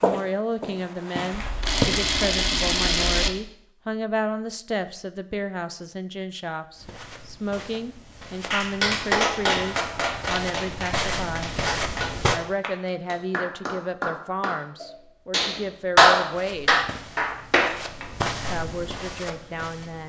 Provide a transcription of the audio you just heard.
The more ill looking of the men, the discreditable minority, hung about on the steps of the beer houses and gin shops, smoking and commenting pretty freely on every passer by. I reckon they'd have either to give up their farms or to give fair rate of wage. Cowboys would drink now and then.